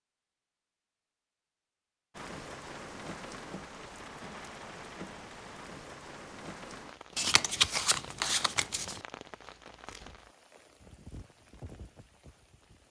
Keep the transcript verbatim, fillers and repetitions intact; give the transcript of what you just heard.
(no speech)